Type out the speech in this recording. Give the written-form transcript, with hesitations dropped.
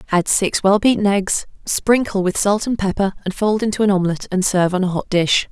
Add 6 well-beaten eggs, sprinkle with salt and pepper and fold into an omelette and serve on a hot dish.